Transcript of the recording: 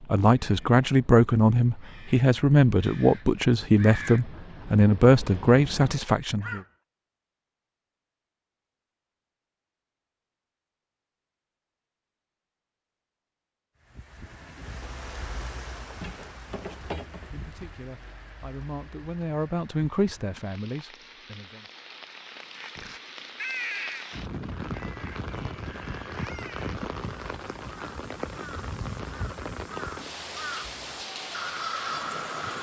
A light has gradually broken on him. He has remembered at what butcher's he left them, and in a burst of grave satisfaction In particular, I remarked that when they are about to increase their families,